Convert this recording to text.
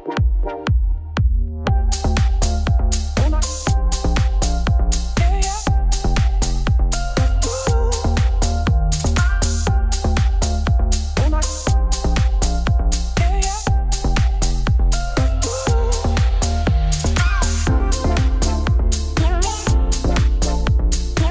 (no speech)